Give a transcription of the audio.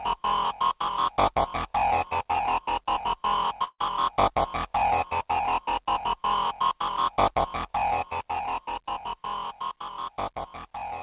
(no speech)